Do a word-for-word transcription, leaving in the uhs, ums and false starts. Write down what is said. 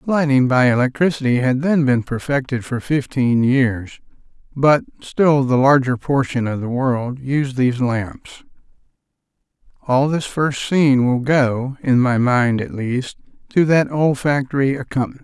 Lighting by electricity had then been perfected for fifteen years, but still the larger portion of the world used these lamps. All this first scene will go, in my mind at least, to that olfactory accompaniment.